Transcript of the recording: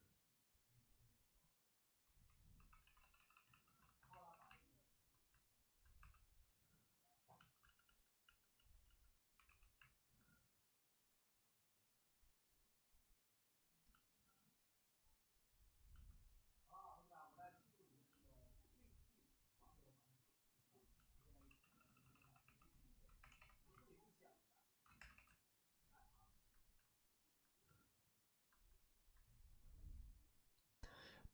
(no speech)